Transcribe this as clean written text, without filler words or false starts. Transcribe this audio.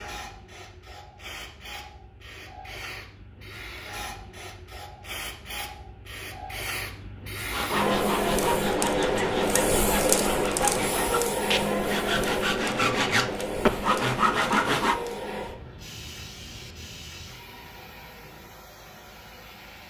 (no speech)